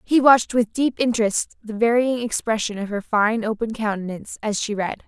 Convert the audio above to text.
He watched with deep interest the varying expression of her fine, open countenance as she read.